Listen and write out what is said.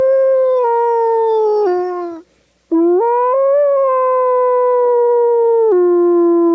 (no speech)